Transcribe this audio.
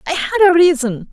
I had a reason.